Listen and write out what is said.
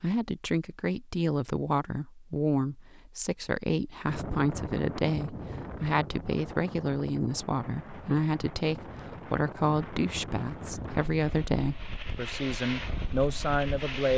I had to drink a great deal of the water, warm, 6 or 8 half pints of it a day. I had to bathe regularly in this water, and I had to take what are called douche baths every other day. Per season, no sign of a blaze